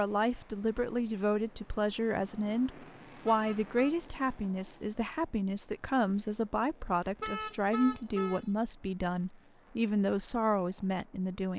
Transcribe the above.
a life deliberately devoted to pleasure as an end? Why, the greatest happiness is the happiness that comes as a by-product of striving to do what must be done, even though sorrow is met in the doing.